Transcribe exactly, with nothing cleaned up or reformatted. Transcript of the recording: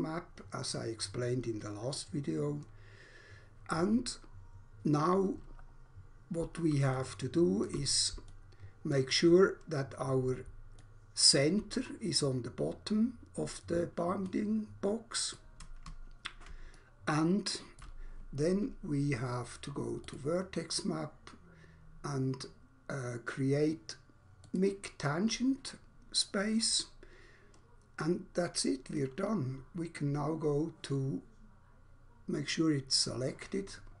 map, as I explained in the last video. And now what we have to do is make sure that our center is on the bottom of the bounding box, and then we have to go to vertex map and uh, create mig tangent space, and that's it, we're done. We can now go to make sure it's selected